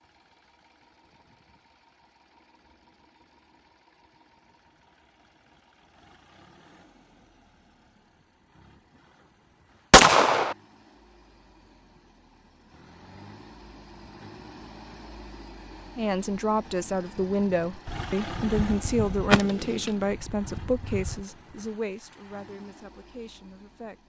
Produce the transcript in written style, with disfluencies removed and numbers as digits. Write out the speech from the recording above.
hands and dropped us out of the window, and then concealed the ornamentation by expensive bookcases, is a waste or rather a misapplication of effect.